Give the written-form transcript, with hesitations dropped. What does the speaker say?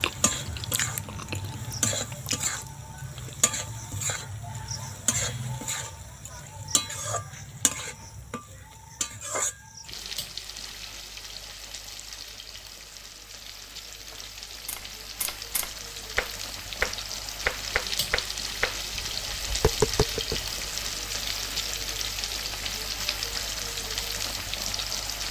(no speech)